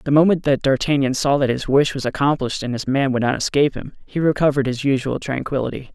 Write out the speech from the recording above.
The moment that D'Artagnan saw that his wish was accomplished and his man would not escape him, he recovered his usual tranquility.